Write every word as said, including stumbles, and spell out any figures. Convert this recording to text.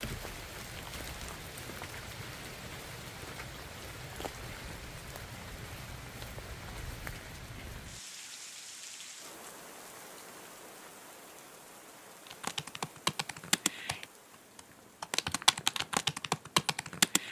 (no speech)